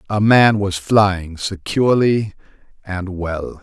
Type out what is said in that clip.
A man was flying securely and well.